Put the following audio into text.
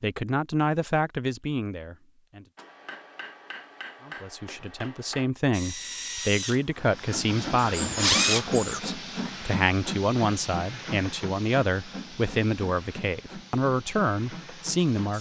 They could not deny the fact of his being there, and accomplice who should attempt the same thing, they agreed to cut Cassim's body into 4 quarters, to hang 2 on one side and 2 on the other within the door of the cave. On her return, seeing the mark